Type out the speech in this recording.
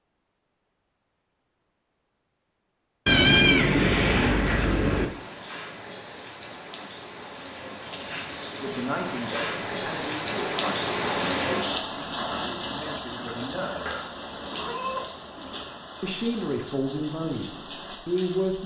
Machinery falls in vogue, being worth